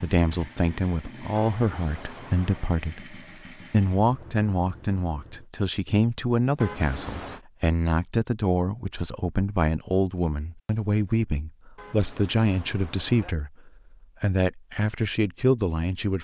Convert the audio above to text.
The damsel thanked him with all her heart, and departed, and walked and walked and walked till she came to another castle, and knocked at the door, which was opened by an old woman, and went away weeping, lest the giant should have deceived her, and that after she had killed the lion she would